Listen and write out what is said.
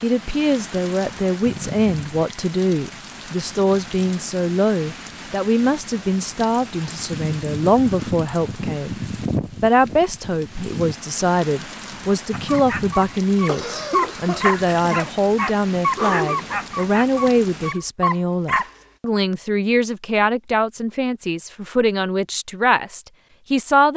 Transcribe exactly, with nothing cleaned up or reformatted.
It appears they were at their wits' end what to do, the stores being so low that we must have been starved into surrender long before help came. But our best hope, it was decided, was to kill off the buccaneers until they either hauled down their flag or ran away with the Hispaniola. Struggling through years of chaotic doubts and fancies for footing on which to rest, he saw